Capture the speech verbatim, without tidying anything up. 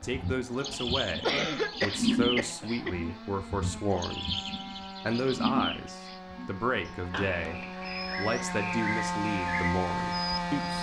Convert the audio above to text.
Take those lips away, which so sweetly were forsworn, and those eyes, the break of day, lights that do mislead the morn.